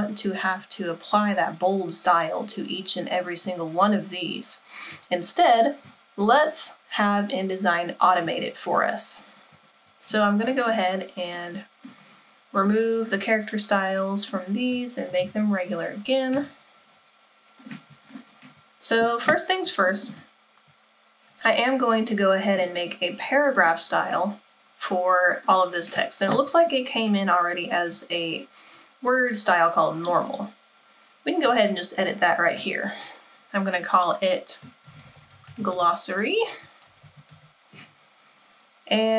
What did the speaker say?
to have to apply that bold style to each and every single one of these. Instead, let's have InDesign automate it for us. So I'm going to go ahead and remove the character styles from these and make them regular again. So first things first, I am going to go ahead and make a paragraph style for all of this text. And it looks like it came in already as a word style called normal. We can go ahead and just edit that right here. I'm going to call it glossary. And